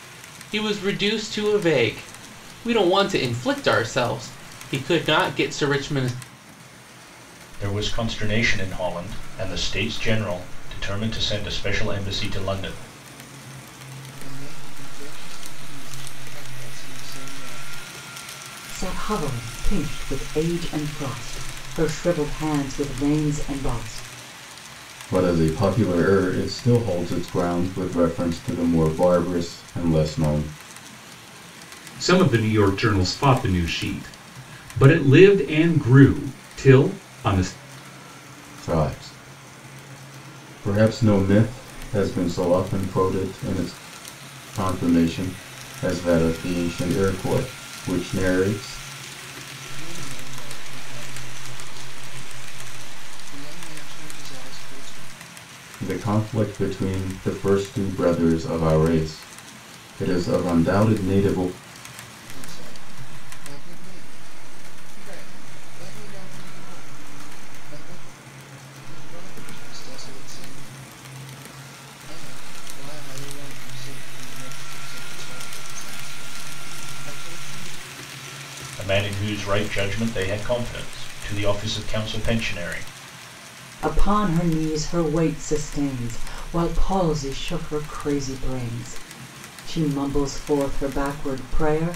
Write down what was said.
He was reduced to a vague, "We don't want to inflict ourselves." He could not get Sir Richmond. There was consternation in Holland, and the States General determined to send a special embassy to London. Sat hovering, pinched with age and frost, her shriveled hands with veins embossed. But as a popular error, it still holds its ground with reference to the more barbarous and less known. Some of the New York journals fought the new sheet, but it lived and grew till, on the tribes. Perhaps no myth has been so often quoted in its confirmation as that of the ancient Iroquois, which narrates, the conflict between the first two brothers of our race. It is of undoubted native. A man in whose right judgment they had confidence, to the office of council pensionary. Upon her knees her weight sustains, while palsy shook her crazy brains. She mumbles forth her backward prayer,